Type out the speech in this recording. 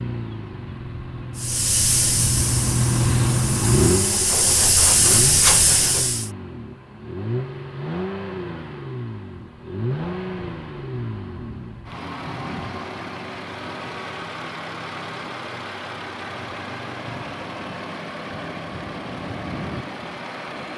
(no speech)